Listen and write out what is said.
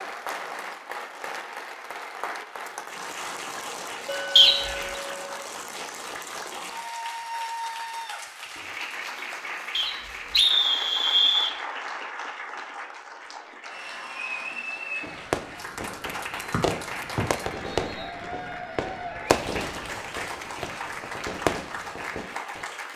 (no speech)